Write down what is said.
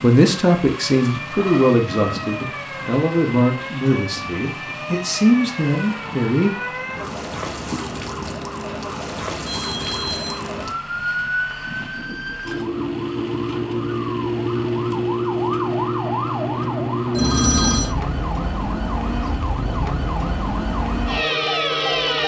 When this topic seemed pretty well exhausted, Ella remarked nervously, "It seems then, Harry..."